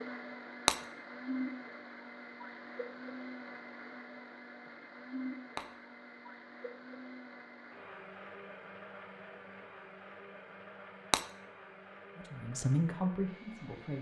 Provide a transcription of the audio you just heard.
Some incomprehensible phrase.